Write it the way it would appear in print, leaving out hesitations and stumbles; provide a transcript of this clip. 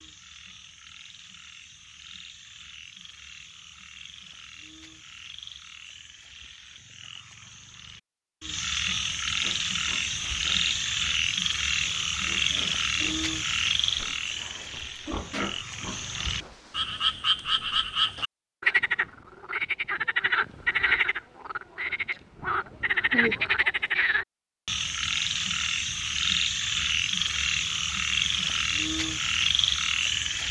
(no speech)